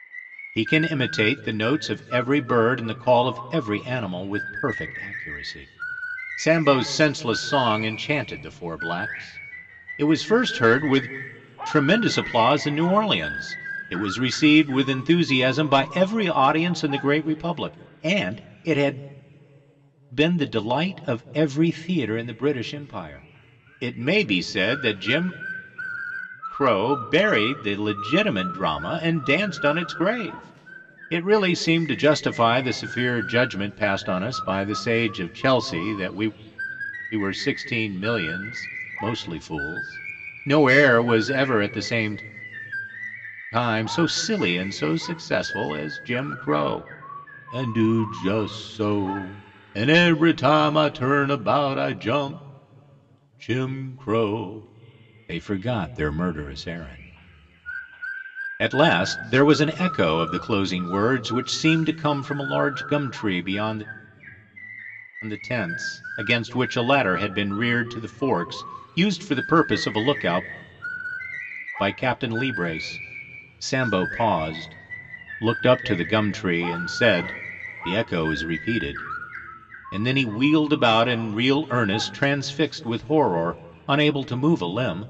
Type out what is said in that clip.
He can imitate the notes of every bird and the call of every animal with perfect accuracy. Sambo's senseless song enchanted the four blacks. It was first heard with tremendous applause in New Orleans. It was received with enthusiasm by every audience in the Great Republic, and it had been the delight of every theater in the British Empire. It may be said that Jim Crow buried the legitimate drama and danced on its grave. It really seemed to justify the severe judgment passed on us by the sage of Chelsea that we were 16 millions, mostly fools. No air was ever at the same time so silly and so successful as Jim Crow. And do just so, and every time I turn about I jump, Jim Crow. They forgot their murderous errand. At last there was an echo of the closing words, which seemed to come from a large gum tree beyond the tents, against which a ladder had been reared to the forks, used for the purpose of a lookout by Captain Leebrace. Sambo paused, looked up to the gum tree, and said, "The echo is repeated." And then he wheeled about in real earnest, transfixed with horror, unable to move a limb.